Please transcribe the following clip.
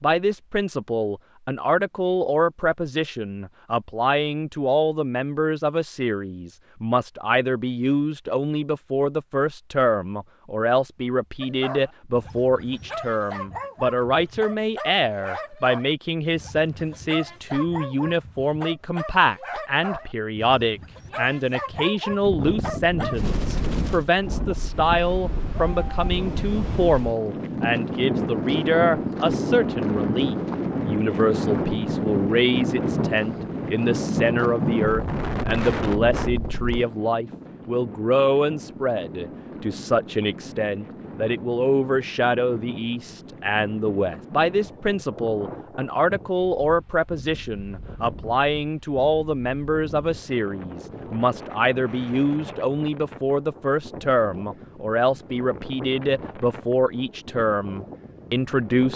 By this principle, an article or a preposition, applying to all the members of a series, must either be used only before the first term, or else be repeated before each term. But a writer may err by making his sentences too uniformly compact and periodic, and an occasional loose sentence prevents the style from becoming too formal and gives the reader a certain relief. Universal peace will raise its tent in the center of the earth, and the blessed tree of life will grow and spread to such an extent that it will overshadow the east and the west. By this principle, an article or a preposition, applying to all the members of a series, must either be used only before the first term, or else be repeated before each term. Introduced